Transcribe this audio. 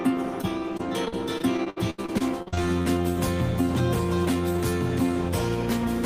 (no speech)